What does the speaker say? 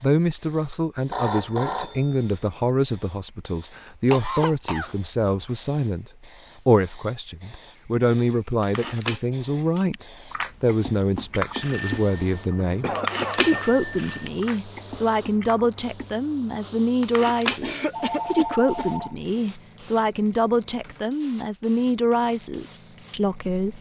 Though Mr. Russell and others wrote to England of the horrors of the hospitals, the authorities themselves were silent, or if questioned, would only reply that everything was all right. There was no inspection that was worthy of the name. Could you quote them to me, so I can double-check them as the need arises? Could you quote them to me, so I can double-check them as the need arises? Schlockers.